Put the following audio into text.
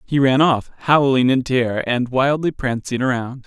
He ran off, howling in terror and wildly prancing around.